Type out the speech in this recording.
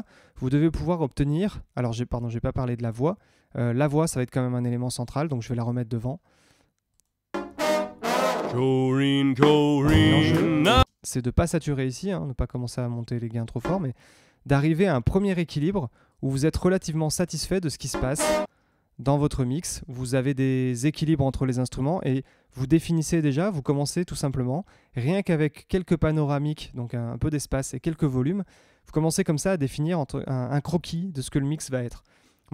vous devez pouvoir obtenir, alors je n'ai pas parlé de la voix. La voix, ça va être quand même un élément central, donc je vais la remettre devant. C'est de ne pas saturer ici, ne pas commencer à monter les gains trop fort, mais d'arriver à un premier équilibre où vous êtes relativement satisfait de ce qui se passe dans votre mix. Vous avez des équilibres entre les instruments et vous définissez déjà, vous commencez tout simplement, rien qu'avec quelques panoramiques, donc un peu d'espace et quelques volumes, vous commencez comme ça à définir un croquis de ce que le mix va être.